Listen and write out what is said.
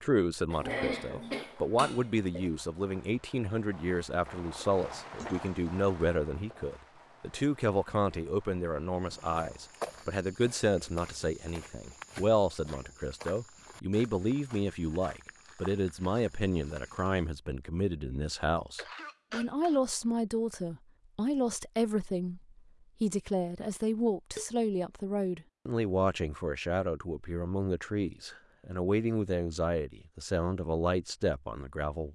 True, said Monte Cristo, but what would be the use of living 1800 years after Lucullus if we can do no better than he could? The two Cavalcanti opened their enormous eyes, but had the good sense not to say anything. Well, said Monte Cristo, you may believe me if you like, but it is my opinion that a crime has been committed in this house. When I lost my daughter, I lost everything, he declared as they walked slowly up the road. Suddenly watching for a shadow to appear among the trees, and awaiting with anxiety the sound of a light step on the gravel